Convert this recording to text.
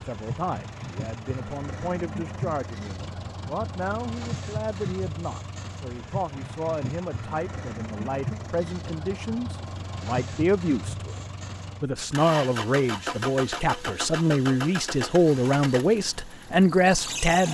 several times he had been upon the point of discharging him, but now he was glad that he had not, for he thought he saw in him a type that in the light of present conditions might be of use to him. With a snarl of rage, the boy's captor suddenly released his hold around the waist and grasped Tad